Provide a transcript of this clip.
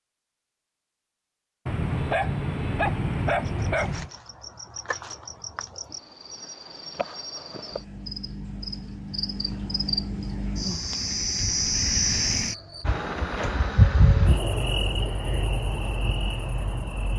(no speech)